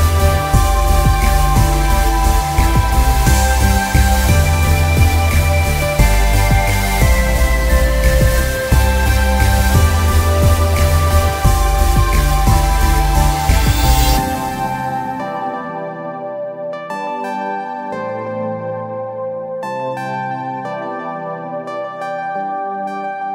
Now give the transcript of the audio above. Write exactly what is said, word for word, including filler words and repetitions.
(no speech)